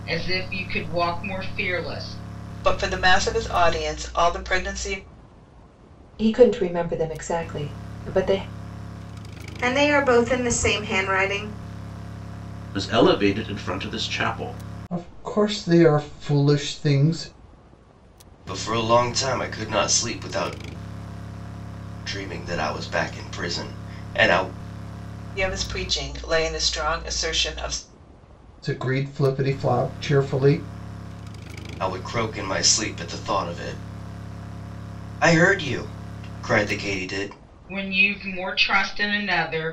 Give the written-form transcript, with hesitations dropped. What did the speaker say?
as if you could walk more fearless. But for the mass of his audience, all the pregnancy... He couldn't remember them exactly, but they... And they are both in the same handwriting? Was elevated in front of this chapel. Of course they are foolish things. But for a long time I could not sleep without dreaming that I was back in prison, and of his preaching lay in a strong assertion of... agreed Flippity-Flop cheerfully. I would croak in my sleep at the thought of it. I heard you, cried the katydid. When you've more trust in another,